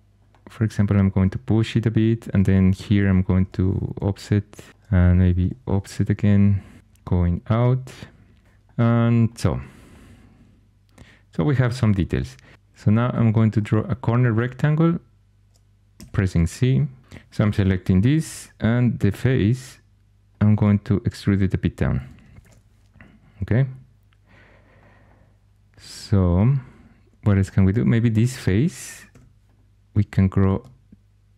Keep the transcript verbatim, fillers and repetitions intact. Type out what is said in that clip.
for example, I'm going to push it a bit, and then here I'm going to offset and maybe offset again, going out. And so, so we have some details. So now I'm going to draw a corner rectangle, pressing C. So I'm selecting this, and the face, I'm going to extrude it a bit down. Okay. So what else can we do? Maybe this face, we can grow